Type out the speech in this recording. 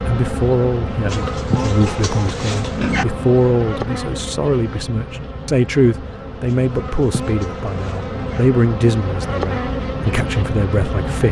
And before all, before all to be so sorely besmirched, say truth, they made but poor speed of it by now, labouring dismally as they went, and catching for their breath like fish